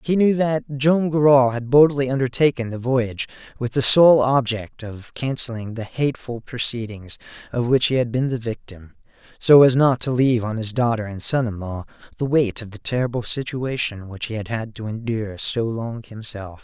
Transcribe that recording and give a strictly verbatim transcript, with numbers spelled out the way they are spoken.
He knew that Joam Garral had boldly undertaken the voyage with the sole object of canceling the hateful proceedings of which he had been the victim, so as not to leave on his daughter and son-in-law the weight of the terrible situation which he had had to endure so long himself.